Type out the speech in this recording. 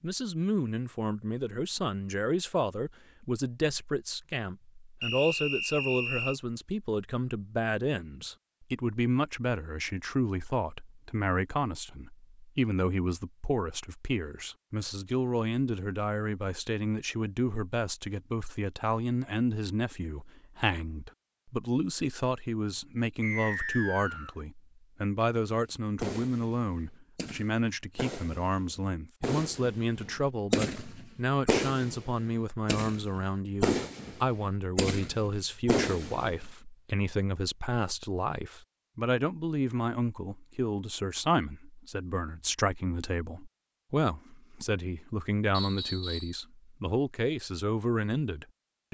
Mrs. Moon informed me that her son, Jerry's father, was a desperate scamp, and also that several of her husband's people had come to bad ends. It would be much better, she truly thought, to marry Conniston, even though he was the poorest of peers. Mrs. Gilroy ended her diary by stating that she would do her best to get both the Italian and his nephew hanged. But Lucy thought he was making love too ardently, and by those arts known to women alone, she managed to keep him at arm's length. It once led me into trouble, but now it shines upon me with my arms around you. I wonder, will he tell his future wife anything of his past life? But I don't believe my uncle killed Sir Simon, said Bernard, striking the table. Well, said he, looking down on the two ladies, the whole case is over and ended.